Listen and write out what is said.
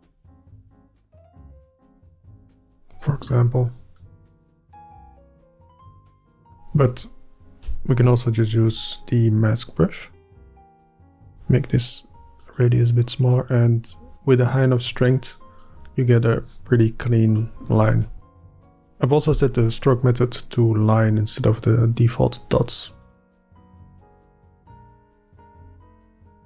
for example. But we can also just use the mask brush, make this radius a bit smaller, and with a high enough strength you get a pretty clean line. I've also set the stroke method to line instead of the default dots.